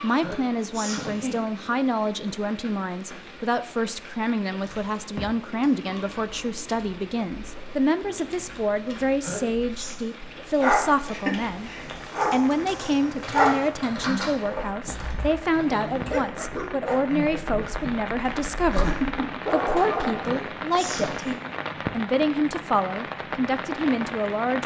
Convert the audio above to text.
My plan is one for instilling high knowledge into empty minds, without first cramming them with what has to be uncrammed again before true study begins. The members of this board were very sage, deep, philosophical men, and when they came to turn their attention to the workhouse, they found out at once what ordinary folks would never have discovered. The poor people liked it, and bidding him to follow, conducted him into a large